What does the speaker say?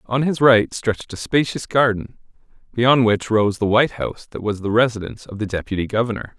On his right stretched a spacious garden, beyond which rose the White House that was the residence of the Deputy Governor.